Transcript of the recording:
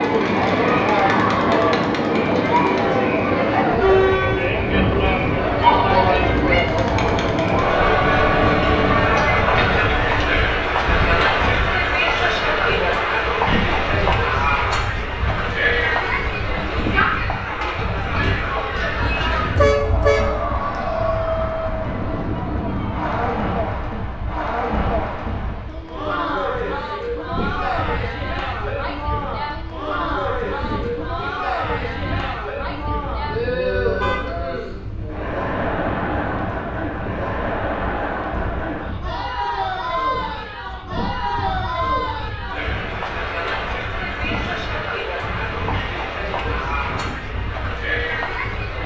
(no speech)